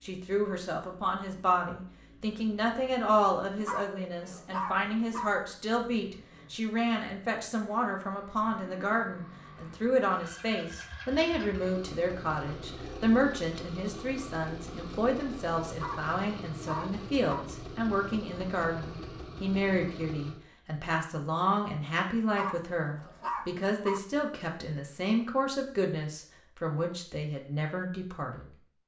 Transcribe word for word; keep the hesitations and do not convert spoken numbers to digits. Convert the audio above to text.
She threw herself upon his body, thinking nothing at all of his ugliness, and finding his heart still beat, she ran and fetched some water from a pond in the garden, and threw it on his face. When they had removed to their cottage, the merchant and his three sons employed themselves in ploughing and sowing the fields, and working in the garden. He married Beauty, and passed a long and happy life with her, because they still kept in the same course of goodness from which they had never departed.